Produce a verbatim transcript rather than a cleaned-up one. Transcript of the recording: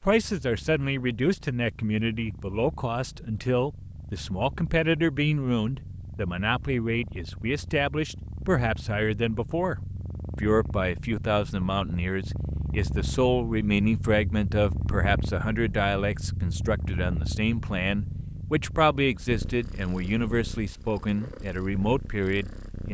Prices are suddenly reduced in that community below cost until, the small competitor being ruined, the monopoly rate is reestablished, perhaps higher than before. Europe, by a few thousand mountaineers, is the sole remaining fragment of perhaps a hundred dialects constructed on the same plan, which probably existed and were universally spoken at a remote period in